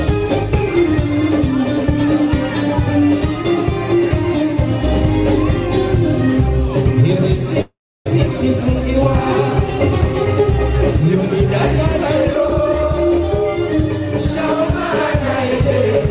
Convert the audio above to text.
(no speech)